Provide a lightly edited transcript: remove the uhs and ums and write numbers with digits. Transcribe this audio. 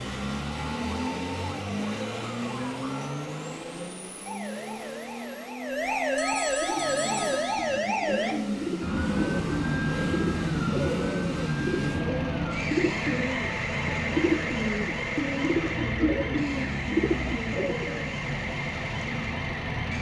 (no speech)